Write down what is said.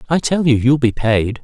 I tell you, you'll be paid.